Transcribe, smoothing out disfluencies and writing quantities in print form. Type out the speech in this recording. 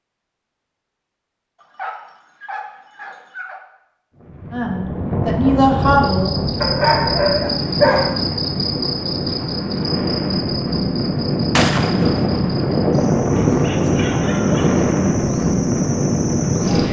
and that neither harbor